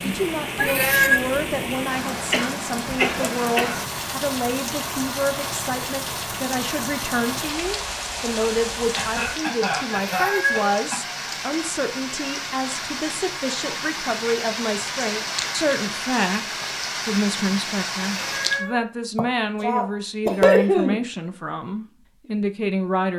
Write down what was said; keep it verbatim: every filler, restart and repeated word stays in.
Do not feel sure that when I had seen something of the world had allayed the fever of excitement that I should return to you? The motive which I pleaded to my friends was uncertainty as to the sufficient recovery of my strength. Certain fact, said Mister Inspector, that this man we have received our information from, indicating Ryder